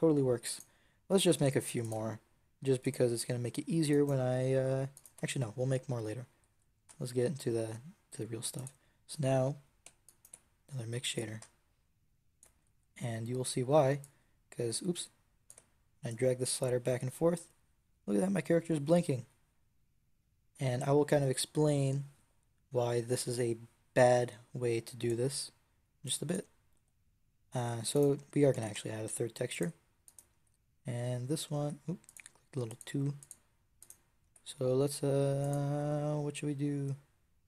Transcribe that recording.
Totally works. Let's just make a few more, just because it's going to make it easier when I, actually no, we'll make more later. Let's get into the real stuff. So now, another mix shader. And you will see why, because, oops, I drag the slider back and forth. Look at that, my character is blinking. And I will kind of explain why this is a bad way to do this, just a bit. So we are going to actually add a third texture. And this one, click the little 2. So let's, what should we do?